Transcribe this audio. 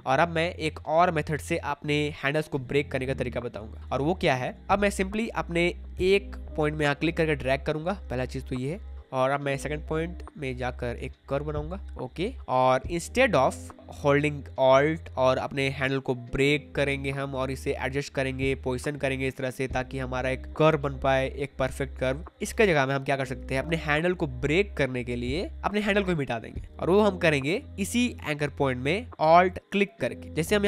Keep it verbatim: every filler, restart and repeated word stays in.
और अब मैं एक और मेथड से अपने हैंडल्स को ब्रेक करने का तरीका बताऊंगा, और वो क्या है। अब मैं सिंपली अपने एक पॉइंट में यहाँ क्लिक करके ड्रैग करूंगा, पहला चीज तो ये है। और अब मैं सेकंड पॉइंट में जाकर एक कर्व बनाऊंगा, ओके। और इंस्टेड ऑफ होल्डिंग ऑल्ट और अपने हैंडल को ब्रेक करेंगे हम, और इसे एडजस्ट करेंगे, पोजीशन करेंगे इस तरह से ताकि हमारा एक कर्व बन पाए, एक परफेक्ट कर्व। इसके जगह में हम क्या कर सकते हैं, अपने हैंडल को ब्रेक करने के लिए अपने हैंडल को मिटा देंगे, और वो हम करेंगे इसी एंकर पॉइंट में ऑल्ट क्लिक करके। जैसे हम